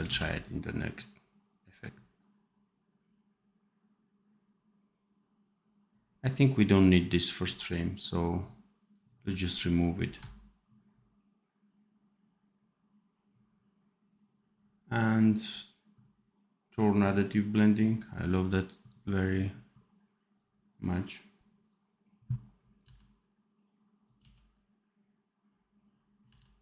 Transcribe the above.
I'll try it in the next effect. I think we don't need this first frame, so let's just remove it. And turn additive blending. I love that very much.